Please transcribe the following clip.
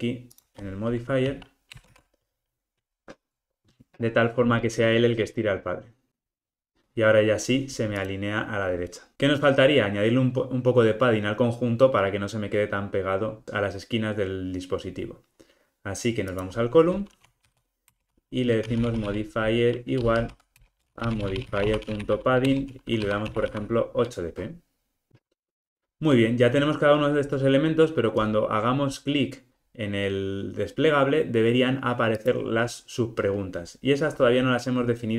aquí en el modifier, de tal forma que sea él el que estire al padre. Y ahora ya sí se me alinea a la derecha. ¿Qué nos faltaría? Añadirle un poco de padding al conjunto para que no se me quede tan pegado a las esquinas del dispositivo. Así que nos vamos al column y le decimos modifier igual a modifier.padding y le damos, por ejemplo, 8 dp. Muy bien, ya tenemos cada uno de estos elementos, pero cuando hagamos clic en el desplegable deberían aparecer las subpreguntas y esas todavía no las hemos definido